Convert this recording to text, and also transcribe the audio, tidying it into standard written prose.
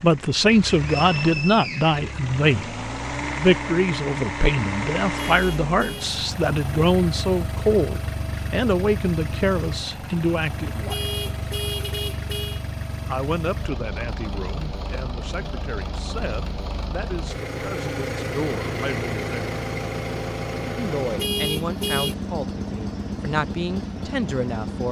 But the saints of God did not die in vain. Victories over pain and death fired the hearts that had grown so cold and awakened the careless into active life. I went up to that anteroom, and the secretary said, "That is the president's door right over there." Lord, anyone found fault with me for not being tender enough or